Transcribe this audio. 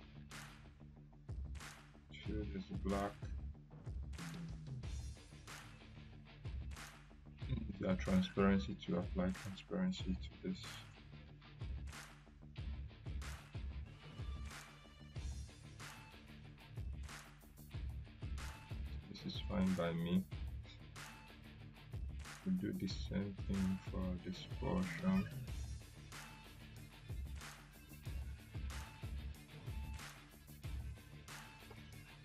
Schönes Black. That transparency to apply transparency to this. This is fine by me. We'll do the same thing for this portion.